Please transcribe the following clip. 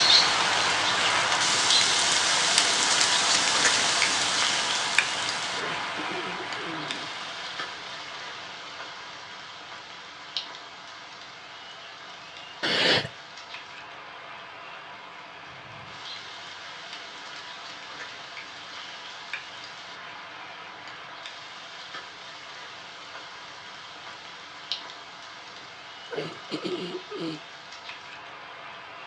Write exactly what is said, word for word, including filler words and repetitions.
(no speech)